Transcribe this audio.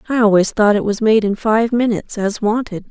I always thought it was made in 5 minutes, as wanted.